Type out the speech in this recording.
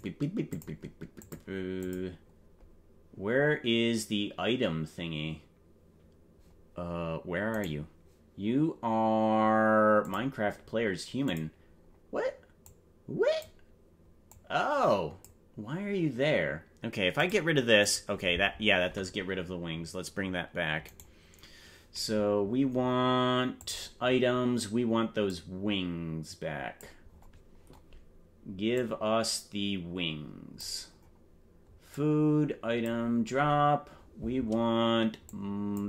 Where is the item thingy? Where are you? You are Minecraft players human. What? What? Oh. Why are you there? Okay, if I get rid of this... Okay, that does get rid of the wings. Let's bring that back. So, we want items. We want those wings back. Give us the wings. Food, item, drop. We want